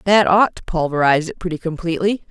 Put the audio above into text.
That ought to pulverize it pretty completely.